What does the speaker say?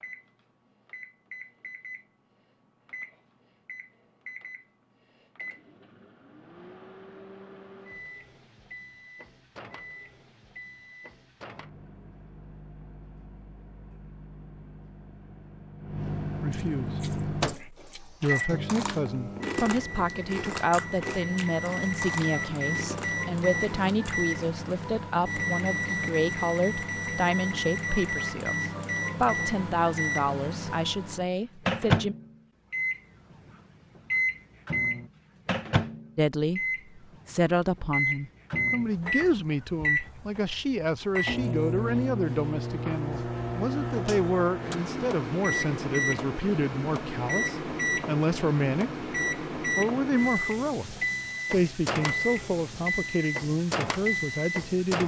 Refused. Your affectionate cousin. From his pocket he took out the thin metal insignia case, and with the tiny tweezers lifted up one of the gray-colored, diamond-shaped paper seals. About $10,000, I should say, said Jim. Deadly settled upon him. Somebody gives me to him, like a she-ass or a she-goat or any other domestic animal. Was it that they were, instead of more sensitive as reputed, more callous and less romantic? Or were they more heroic? Face became so full of complicated gloom that hers was agitated